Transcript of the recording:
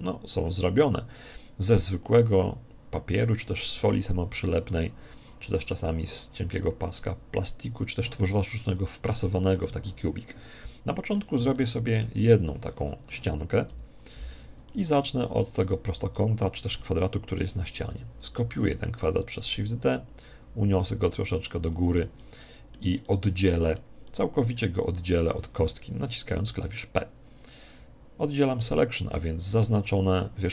są zrobione ze zwykłego papieru, czy też z folii samoprzylepnej, czy też czasami z cienkiego paska plastiku, czy też tworzywa sztucznego wprasowanego w taki kubik. Na początku zrobię sobie jedną taką ściankę i zacznę od tego prostokąta, czy też kwadratu, który jest na ścianie. Skopiuję ten kwadrat przez Shift-D, uniosę go troszeczkę do góry i całkowicie go oddzielę od kostki, naciskając klawisz P. Oddzielam Selection, a więc zaznaczone